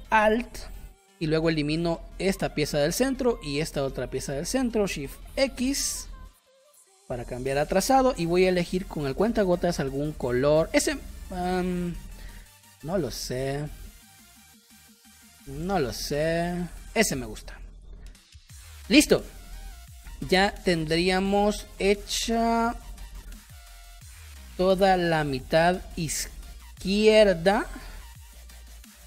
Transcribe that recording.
Alt y luego elimino esta pieza del centro y esta otra pieza del centro. Shift X para cambiar a trazado y voy a elegir con el cuentagotas algún color. Ese no lo sé. Ese me gusta. Listo. Ya tendríamos hecha toda la mitad izquierda